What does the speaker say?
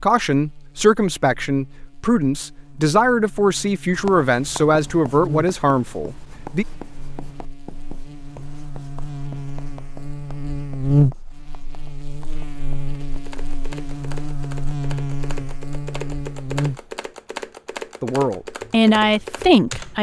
Caution, circumspection, prudence, desire to foresee future events so as to avert what is harmful. The world. And I think